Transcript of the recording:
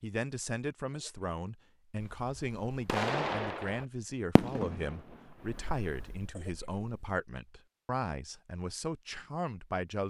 He then descended from his throne, and causing only Ghana and the Grand Vizier follow him, retired into his own apartment. Rise, and was so charmed by Jalil